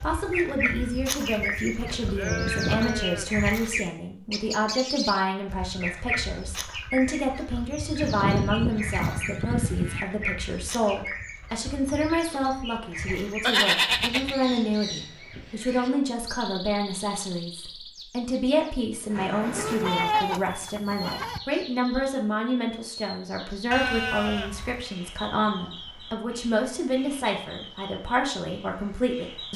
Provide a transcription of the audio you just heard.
Possibly it would be easier to bring a few picture dealers and amateurs to an understanding with the object of buying Impressionist pictures than to get the painters to divide among themselves the proceeds of the pictures sold. I should consider myself lucky to be able to work even for an annuity, which would only just cover bare necessaries, and to be at peace in my own studio for the rest of my life. Great numbers of monumental stones are preserved with only inscriptions cut on them, of which most have been deciphered either partially or completely.